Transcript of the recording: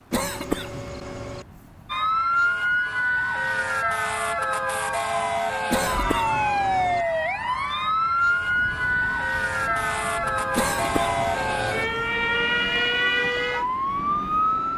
(no speech)